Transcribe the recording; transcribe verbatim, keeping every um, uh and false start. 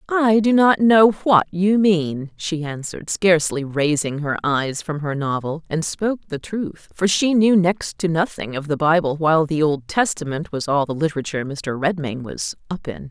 "I do not know what you mean," she answered, scarcely raising her eyes from her novel, and spoke the truth, for she knew next to nothing of the Bible, while the Old Testament was all the literature Mister Redmain was up in.